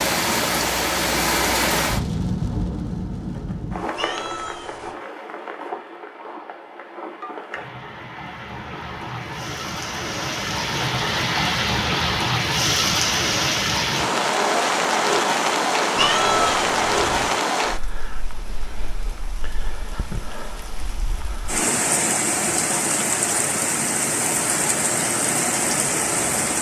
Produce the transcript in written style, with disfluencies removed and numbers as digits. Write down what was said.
(no speech)